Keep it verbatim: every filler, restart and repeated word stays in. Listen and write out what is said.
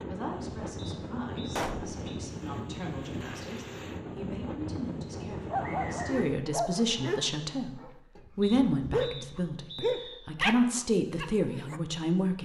Without expressing surprise at this piece of nocturnal gymnastics, he began to notice carefully the exterior disposition of the chateau. We then went back into the building. I cannot state the theory on which I am working.